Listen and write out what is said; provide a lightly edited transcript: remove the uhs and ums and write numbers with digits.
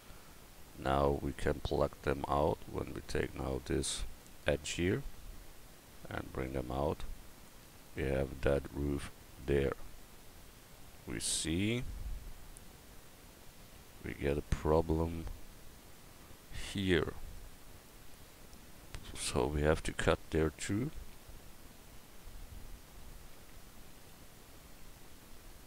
Now we can plug them out when we take now this edge here and bring them out. We have that roof there. We see we get a problem here, so we have to cut there too.